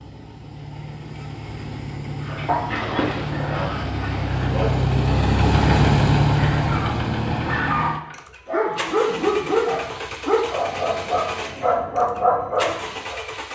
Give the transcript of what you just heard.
(no speech)